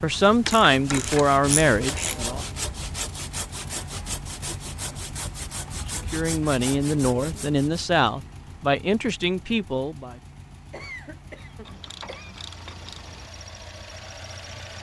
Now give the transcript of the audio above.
For some time before our marriage, securing money in the North and in the South by interesting people, by